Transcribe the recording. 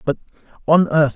But on Earth,